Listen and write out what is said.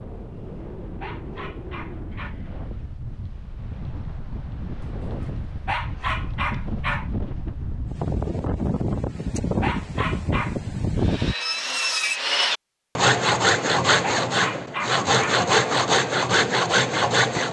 (no speech)